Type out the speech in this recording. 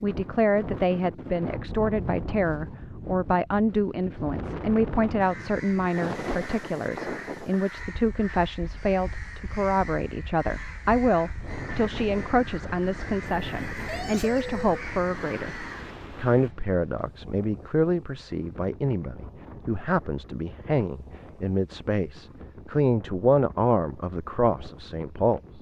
We declared that they had been extorted by terror or by undue influence, and we pointed out certain minor particulars in which the two confessions failed to corroborate each other. I will, till she encroaches on this concession and dares to hope for a greater. A kind of paradox may be clearly perceived by anybody who happens to be hanging in mid-space, clinging to one arm of the cross of St. Paul's.